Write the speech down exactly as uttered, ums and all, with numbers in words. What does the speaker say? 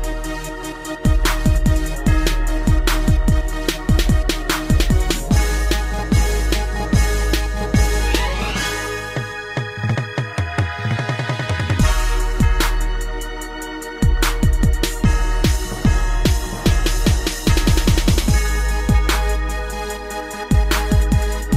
(no speech)